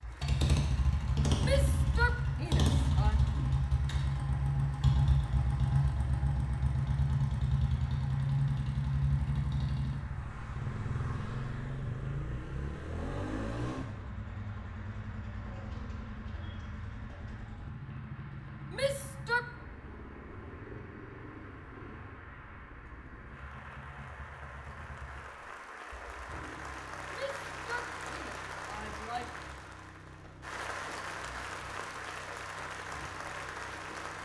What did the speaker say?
Mr. Penis.